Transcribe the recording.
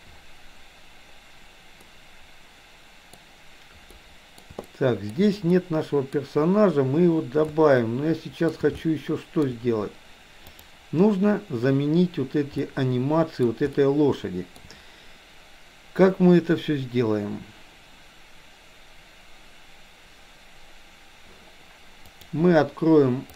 Так, здесь нет нашего персонажа, мы его добавим. Но я сейчас хочу еще что сделать. Нужно заменить вот эти анимации вот этой лошади. Как мы это все сделаем? Мы откроем